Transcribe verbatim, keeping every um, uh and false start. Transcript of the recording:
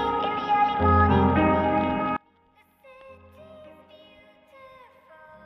(no speech)